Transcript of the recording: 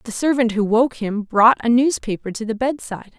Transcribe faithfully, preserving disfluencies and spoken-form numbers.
The servant who woke him brought a newspaper to the bedside.